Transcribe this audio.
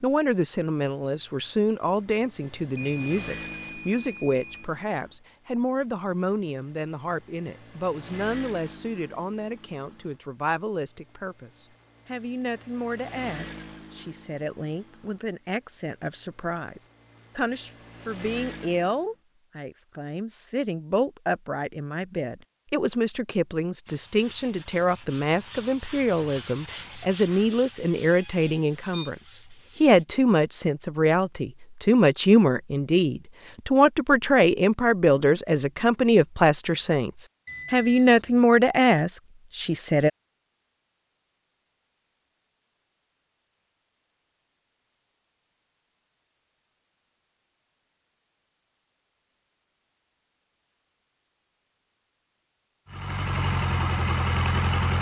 No wonder the sentimentalists were soon all dancing to the new music which, perhaps, had more of the harmonium than the harp in it, but was none the less suited on that account to its revivalistic purpose. "Have you nothing more to ask?" she said at length, with an accent of surprise. "Punished for being ill!" I exclaimed, sitting bolt upright in my bed. It was Mr. Kipling's distinction to tear off the mask of imperialism as a needless and irritating encumbrance. He had too much sense of reality, too much humour, indeed, to want to portray empire builders as a company of plaster saints. "Have you nothing more to ask?" she said at